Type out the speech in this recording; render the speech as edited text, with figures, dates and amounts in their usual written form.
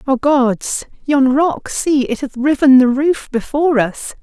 O gods, yon rock, see, it hath riven the roof before us.